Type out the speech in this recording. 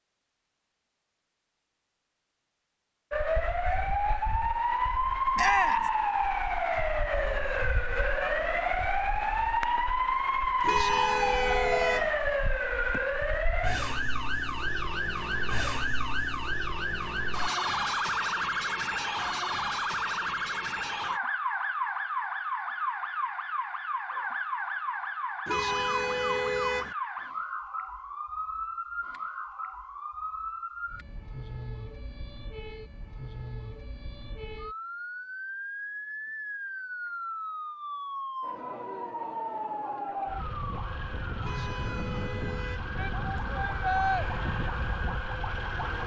(no speech)